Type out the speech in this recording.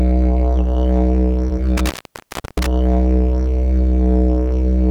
(no speech)